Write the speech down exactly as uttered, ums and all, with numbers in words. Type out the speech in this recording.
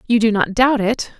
You do not doubt it?